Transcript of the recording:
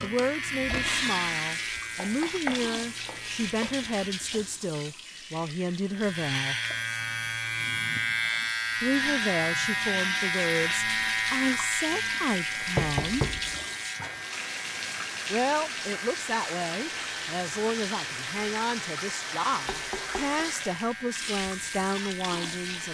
The words made her smile, and moving nearer, she bent her head and stood still while he undid her veil. Through her veil she formed the words, "I said I'd come." "Well, it looks that way, as long as I can hang on to this job." Cast a helpless glance down the windings